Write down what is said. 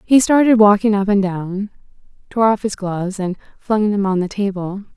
He started walking up and down, tore off his gloves and flung them on the table.